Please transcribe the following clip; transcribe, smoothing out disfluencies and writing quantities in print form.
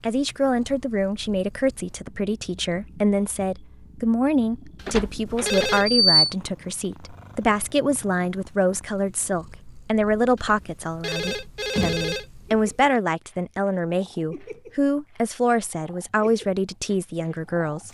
As each girl entered the room, she made a curtsy to the pretty teacher and then said, "Good morning," to the pupils who had already arrived and took her seat. The basket was lined with rose-colored silk, and there were little pockets all around it, and was better liked than Eleanor Mayhew, who, as Flora said, was always ready to tease the younger girls.